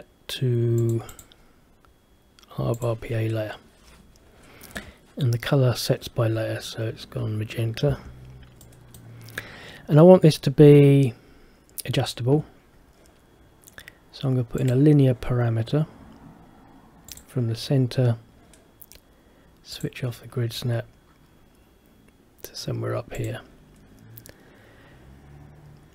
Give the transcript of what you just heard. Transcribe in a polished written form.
to RBRPA layer, and the color sets by layer, so it's gone magenta, and I want this to be adjustable, so I'm going to put in a linear parameter from the center, switch off the grid snap to somewhere up here.